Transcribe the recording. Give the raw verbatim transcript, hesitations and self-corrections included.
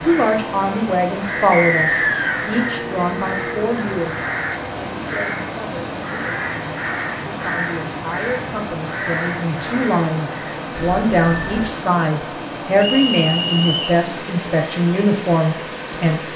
Two large army wagons followed us, each drawn by four mules. We found the entire company standing in two lines, one down each side, every man in his best inspection uniform, and